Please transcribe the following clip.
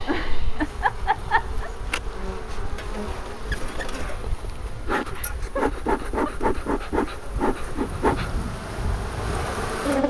(no speech)